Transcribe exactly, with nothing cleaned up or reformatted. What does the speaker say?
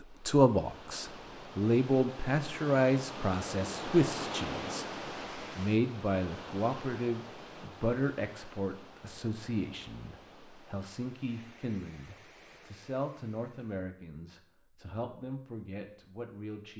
to a box labeled pasteurized processed Swiss cheese, made by the Cooperative Butter Export Association, Helsinki, Finland, to sell to North Americans to help them forget what real cheese